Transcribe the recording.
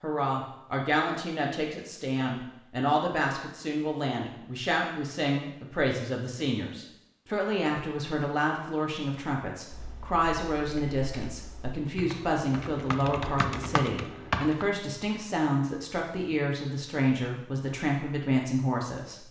Hurrah! Our gallant team now takes its stand, and all the baskets soon will land. We shout, we sing the praises of the seniors. Shortly after was heard a loud flourishing of trumpets. Cries arose in the distance. A confused buzzing filled the lower part of the city, and the first distinct sounds that struck the ears of the stranger was the tramp of advancing horses.